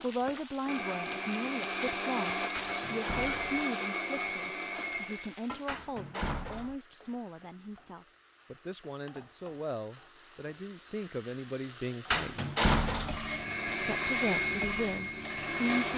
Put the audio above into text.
Although the blind worm is nearly a foot long, he is so smooth and slippery that he can enter a hole that is almost smaller than himself. But this one ended so well that I didn't think of anybody's being frightened. Set to work with a will,